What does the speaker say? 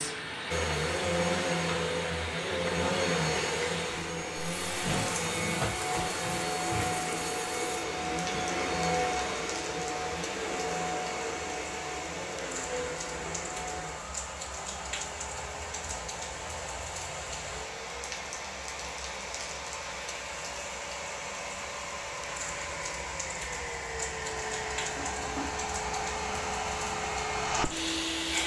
(no speech)